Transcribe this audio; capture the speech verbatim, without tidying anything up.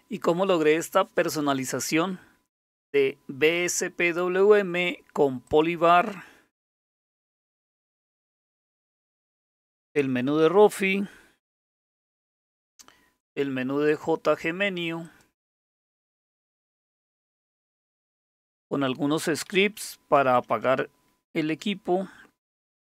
¿Y cómo logré esta personalización de B S P W M con Polybar? El menú de Rofi, el menú de J G Menu, con algunos scripts para apagar el equipo